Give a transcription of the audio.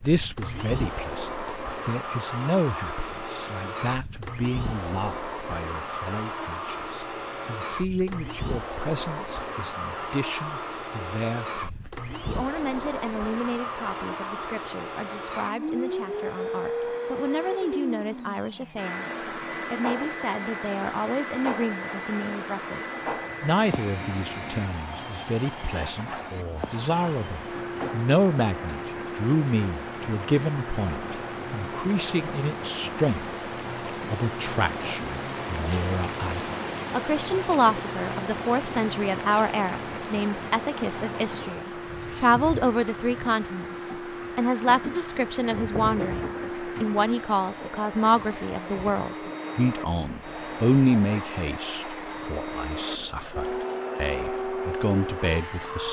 This was very pleasant. There is no happiness like that of being loved by your fellow creatures, and feeling that your presence is an addition to their company. The ornamented and illuminated copies of the scriptures are described in the chapter on art. But whenever they do notice Irish affairs, it may be said that they are always in agreement with the native records. Neither of these returnings was very pleasant or desirable. No magnet drew me to a given point, increasing in its strength of attraction the nearer I got. A Christian philosopher of the 4th century of our era, named Ethicus of Istria, traveled over the 3 continents and has left a description of his wanderings in what he calls a cosmography of the world. Read on, only make haste, for I suffered. I had gone to bed with the